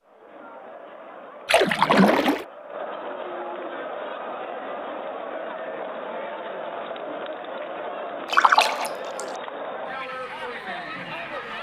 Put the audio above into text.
(no speech)